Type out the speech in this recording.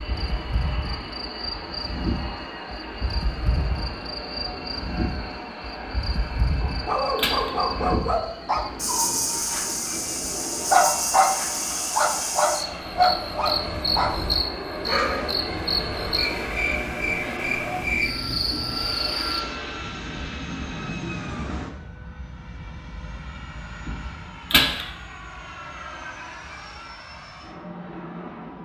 (no speech)